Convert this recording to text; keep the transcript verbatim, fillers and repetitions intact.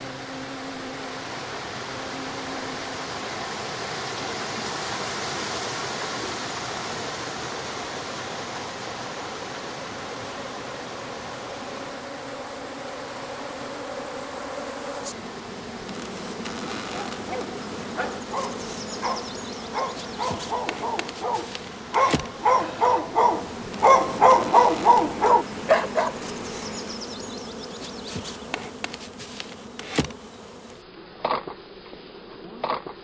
(no speech)